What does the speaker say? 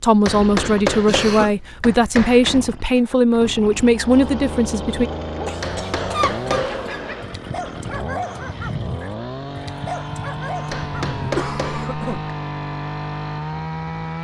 Tom was almost ready to rush away, with that impatience of painful emotion which makes one of the differences between...